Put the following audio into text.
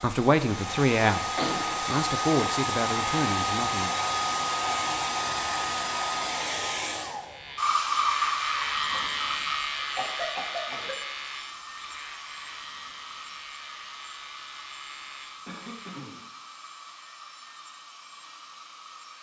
After waiting for 3 hours, Master Ford set about returning to Nottingham.